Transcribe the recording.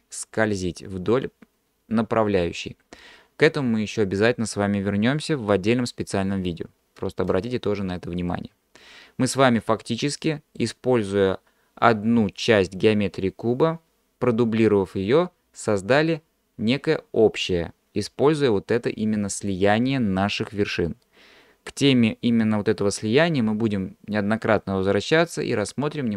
скользить вдоль направляющей. К этому мы еще обязательно с вами вернемся в отдельном специальном видео. Просто обратите тоже на это внимание. Мы с вами фактически, используя одну часть геометрии куба, продублировав ее, создали некое общее, используя вот это именно слияние наших вершин. К теме именно вот этого слияния мы будем неоднократно возвращаться и рассмотрим